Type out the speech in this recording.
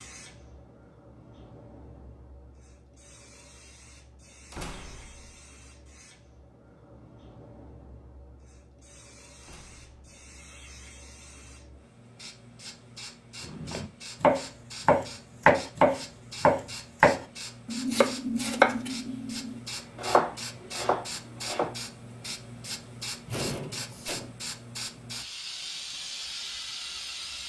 (no speech)